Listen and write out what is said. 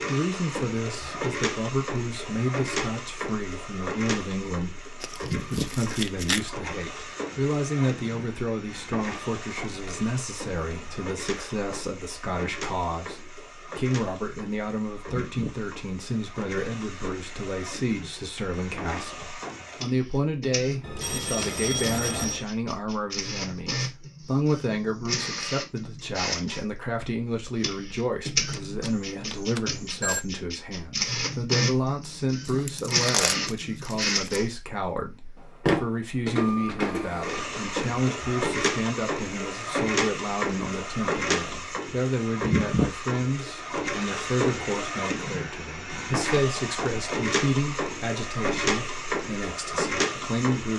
The reason for this is that Robert Bruce made the Scots free from the rule of England, which country they used to hate. Realizing that the overthrow of these strong fortresses was necessary to the success of the Scottish cause, King Robert in the autumn of 1313 sent his brother Edward Bruce to lay siege to Stirling Castle. On the appointed day, he saw the gay banners and shining armor of his enemies. Stung with anger, Bruce accepted the challenge, and the crafty English leader rejoiced because his enemy had delivered himself into his hands. The de Valence sent Bruce a letter in which he called him a base coward for refusing to meet him in battle, and challenged Bruce to stand up to him as a soldier at Loudon on the 10th of May. There they would be met by friends, and their further course made clear to them. His face expressed entreaty, agitation, and ecstasy, claiming Bruce